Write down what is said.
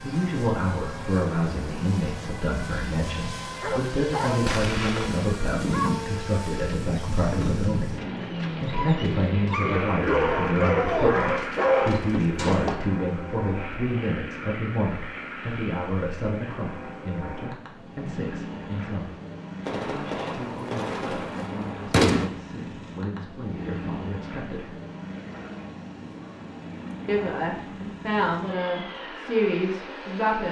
The usual hour for arousing the inmates of Dunfern Mansion was designated by the means of a balcony constructed at the back part of the building, and connected by means of a wire to the other footman, whose duty it was to ring for 3 minutes every morning at the hour of 7 o'clock in winter and 6 in summer. When it displayed their father expected. If I found a series about